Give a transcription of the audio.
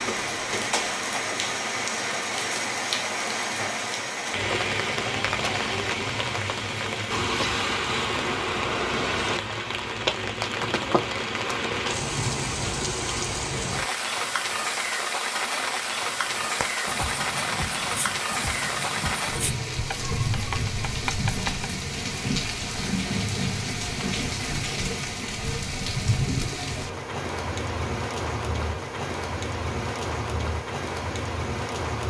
(no speech)